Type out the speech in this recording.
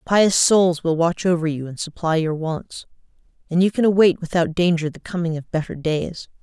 Pious souls will watch over you and supply your wants, and you can await without danger the coming of better days.